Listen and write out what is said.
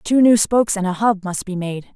2 new spokes and a hub must be made.